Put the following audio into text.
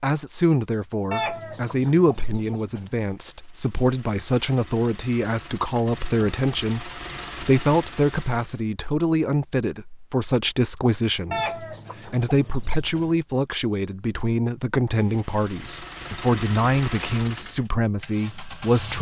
As soon, therefore, as a new opinion was advanced, supported by such an authority as to call up their attention, they felt their capacity totally unfitted for such disquisitions, and they perpetually fluctuated between the contending parties. For denying the king's supremacy was